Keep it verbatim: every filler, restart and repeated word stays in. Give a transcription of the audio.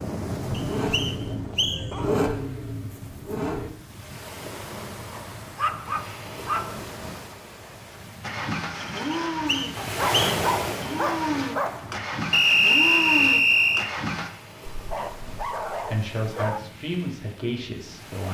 And shows how extremely sagacious the